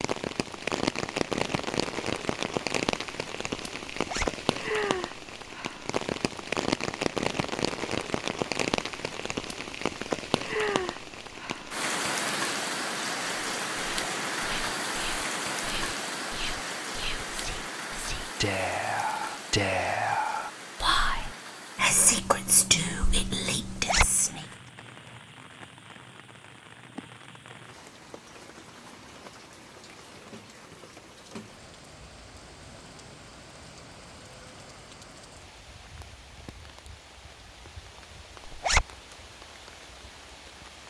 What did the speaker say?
Dare. Why? As secrets do, it leads me.